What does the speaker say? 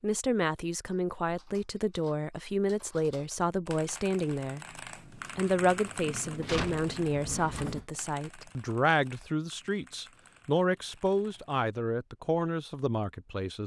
Mr. Matthews, coming quietly to the door a few minutes later, saw the boy standing there, and the rugged face of the big mountaineer softened at the sight. Dragged through the streets, nor exposed either at the corners of the marketplaces,